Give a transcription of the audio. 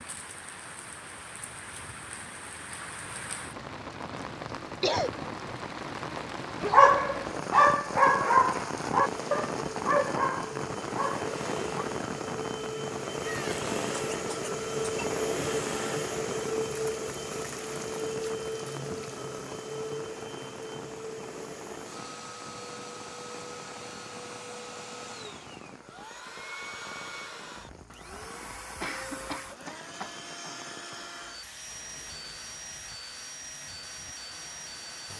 (no speech)